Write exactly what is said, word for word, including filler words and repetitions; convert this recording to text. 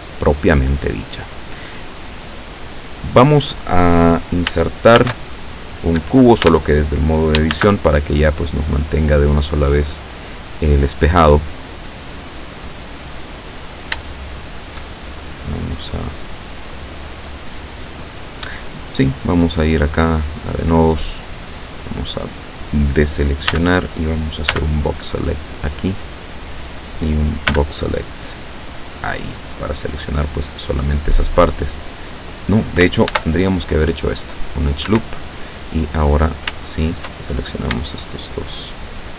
propiamente dicha. Vamos a insertar un cubo, solo que desde el modo de edición, para que ya pues nos mantenga de una sola vez el espejado. Vamos a sí, vamos a ir acá a de nodos, vamos a deseleccionar y vamos a hacer un box select aquí y un box select ahí, para seleccionar pues solamente esas partes. No, de hecho tendríamos que haber hecho esto, un edge loop, y ahora sí seleccionamos estos dos